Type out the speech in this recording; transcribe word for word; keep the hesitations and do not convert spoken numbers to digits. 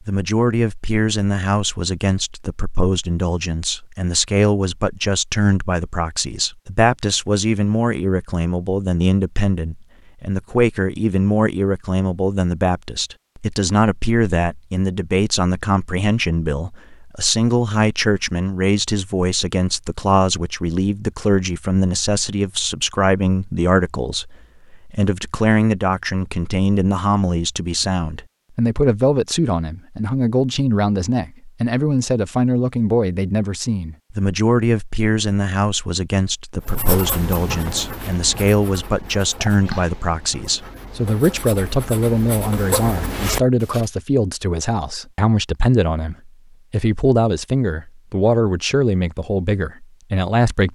The majority of peers in the House was against the proposed indulgence, and the scale was but just turned by the proxies. The Baptist was even more irreclaimable than the Independent, and the Quaker even more irreclaimable than the Baptist. It does not appear that, in the debates on the Comprehension Bill, a single high churchman raised his voice against the clause which relieved the clergy from the necessity of subscribing the Articles, and of declaring the doctrine contained in the homilies to be sound. And they put a velvet suit on him, and hung a gold chain round his neck, and everyone said a finer-looking boy they'd never seen. The majority of peers in the House was against the proposed indulgence, and the scale was but just turned by the proxies. So the rich brother took the little mill under his arm and started across the fields to his house. How much depended on him? If he pulled out his finger, the water would surely make the hole bigger, and at last break